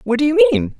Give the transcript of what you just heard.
What do you mean?